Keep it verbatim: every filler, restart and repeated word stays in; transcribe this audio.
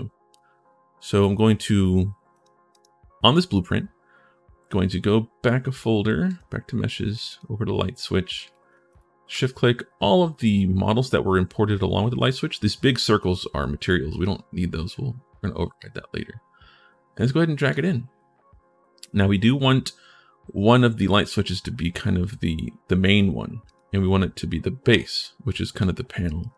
So I'm going to, on this blueprint, going to go back a folder, back to meshes, over to light switch, shift click all of the models that were imported along with the light switch. These big circles are materials. We don't need those. We'll, we're going to override that later. And let's go ahead and drag it in. Now we do want one of the light switches to be kind of the, the main one, and we want it to be the base, which is kind of the panel.